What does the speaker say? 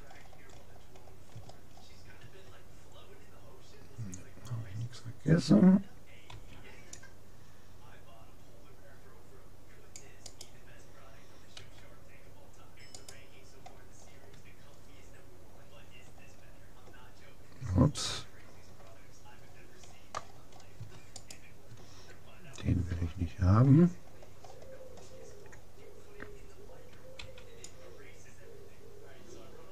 Looks like this one. Whoops. Den will ich nicht haben.